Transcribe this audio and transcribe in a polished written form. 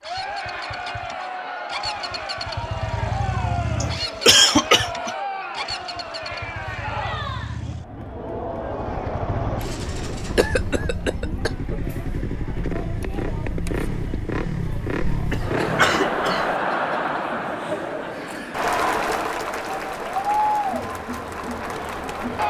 (no speech)